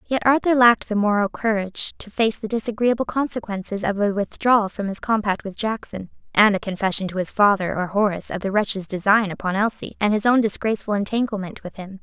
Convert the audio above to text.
Yet Arthur lacked the moral courage to face the disagreeable consequences of a withdrawal from his compact with Jackson, and a confession to his father or Horace of the wretch's design upon Elsie and his own disgraceful entanglement with him.